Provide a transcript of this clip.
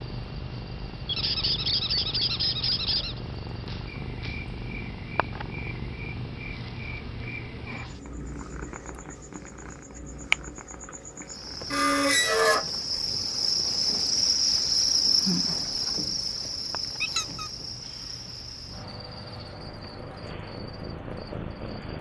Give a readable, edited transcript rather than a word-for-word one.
(no speech)